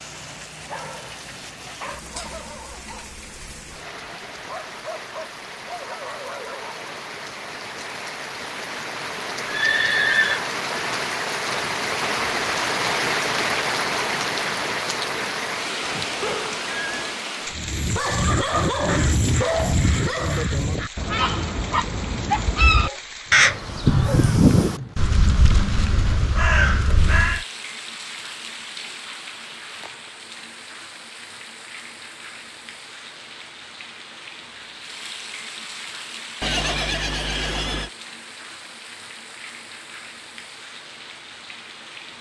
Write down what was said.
(no speech)